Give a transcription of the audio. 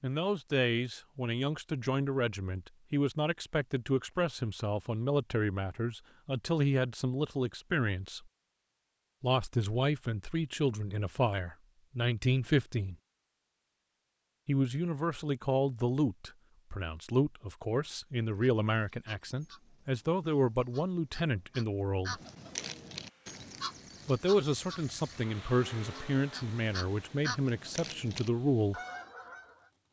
In those days, when a youngster joined a regiment, he was not expected to express himself on military matters until he had some little experience. Lost his wife and 3 children in a fire, 1915. He was universally called the Lieut, pronounced Loot, of course, in the real American accent, as though there were but one lieutenant in the world. But there was a certain something in Pershing's appearance and manner which made him an exception to the rule.